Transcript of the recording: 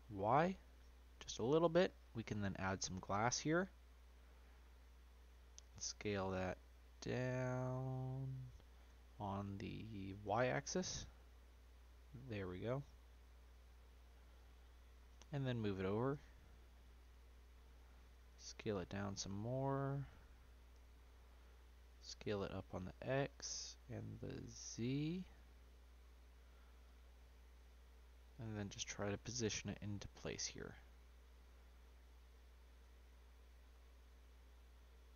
Y, just a little bit. We can then add some glass here. Scale that down on the y-axis. There we go. And then move it over. Scale it down some more. Scale it up on the X and the Z. And then just try to position it into place here.